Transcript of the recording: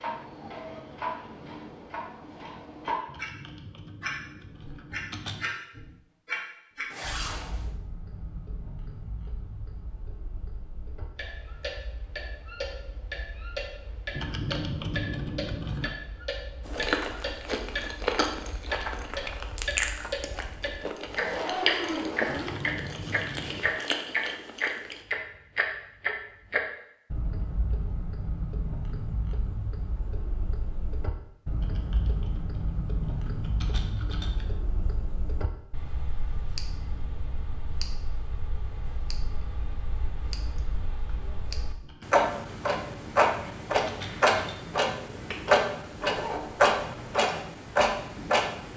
(no speech)